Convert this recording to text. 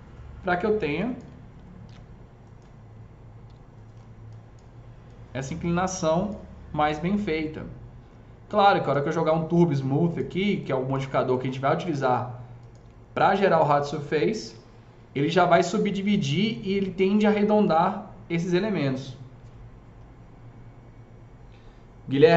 para que eu tenha essa inclinação mais bem feita. Claro que a hora que eu jogar um Turbo Smooth aqui, que é o modificador que a gente vai utilizar para gerar o Hard Surface, ele já vai subdividir e ele tende a arredondar esses elementos. Guilherme,